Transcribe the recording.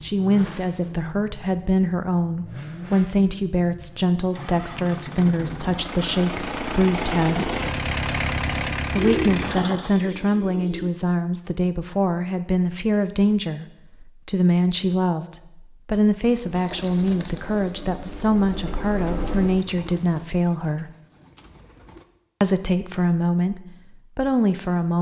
She winced as if the hurt had been her own when St. Hubert's gentle, dexterous fingers touched the Sheikh's bruised head. The weakness that had sent her trembling into his arms the day before had been the fear of danger to the man she loved, but in the face of actual need the courage that was so much a part of her nature did not fail her. Hesitate for a moment, but only for a moment.